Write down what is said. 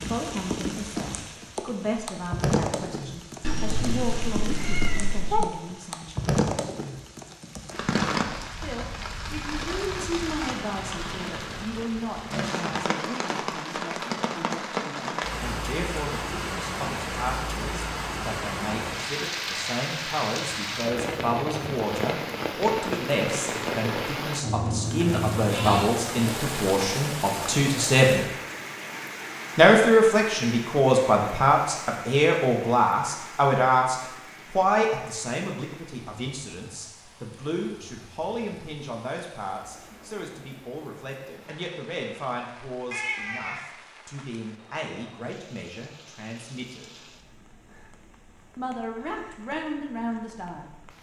Poi anche questo good best of our strategy. As you walk along the street and get in the sunshine. Still, if you do receive my advice and feel that you will not advise it, therefore the difference comes afterwards that they may exhibit the same colours with those bubbles of water, ought to be less than the thickness of the skin of those bubbles in the proportion of 2 to 7. Now if the reflection be caused by the parts of air or glass, I would ask, why at the same obliquity of incidence, the blue should wholly impinge on those parts so as to be all reflected, and yet the red find cause enough to be in a great measure transmitted. Mother wrapped round and round the star,